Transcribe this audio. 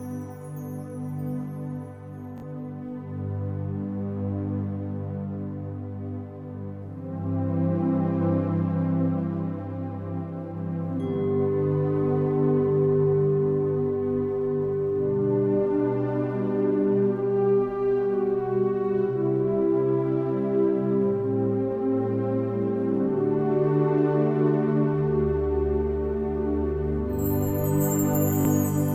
(no speech)